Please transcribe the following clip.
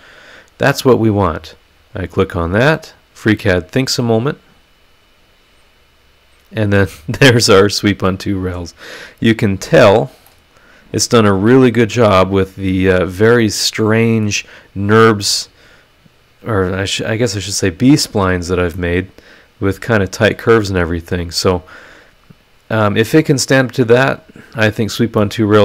That's what we want. I click on that. FreeCAD thinks a moment. And then there's our sweep on 2 rails. You can tell it's done a really good job with the very strange NURBS, or I guess I should say B-splines that I've made with kind of tight curves and everything. So if it can stand up to that, I think sweep on 2 rails